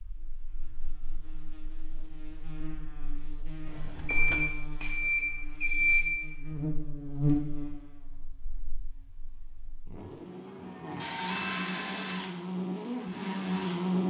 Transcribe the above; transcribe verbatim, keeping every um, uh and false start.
(no speech)